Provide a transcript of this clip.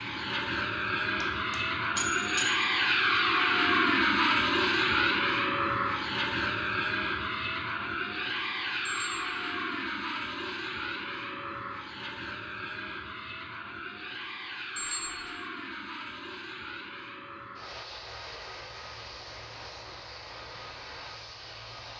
(no speech)